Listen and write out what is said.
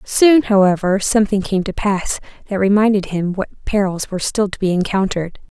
Soon, however, something came to pass that reminded him what perils were still to be encountered.